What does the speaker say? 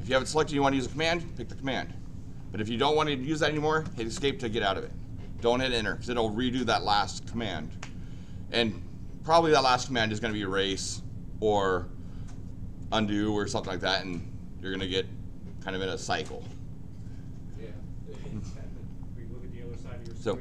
If you have it selected and you want to use a command, pick the command. But if you don't want to use that anymore, hit escape to get out of it. Don't hit enter, because it'll redo that last command. And probably that last command is going to be erase or undo or something like that, and you're going to get kind of in a cycle. Yeah. We look at the other side of your